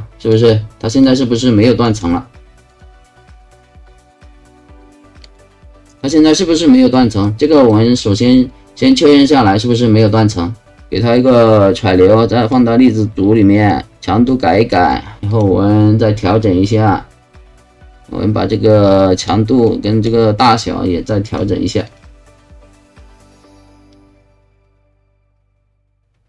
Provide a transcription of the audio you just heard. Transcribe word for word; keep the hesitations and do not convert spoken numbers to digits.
是不是？它现在是不是没有断层了？它现在是不是没有断层？这个我们首先先确认下来是不是没有断层，给它一个揣流，再放到粒子组里面，强度改一改，然后我们再调整一下，我们把这个强度跟这个大小也再调整一下。